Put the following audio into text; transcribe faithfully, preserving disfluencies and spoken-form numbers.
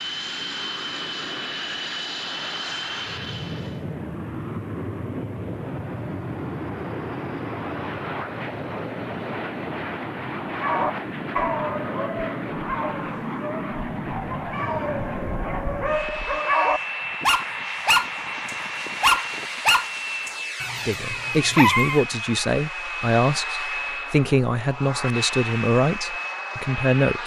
"Excuse me, what did you say?" I asked, thinking I had not understood him aright. Compare notes.